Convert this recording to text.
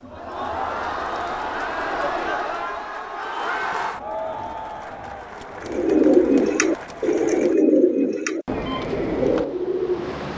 (no speech)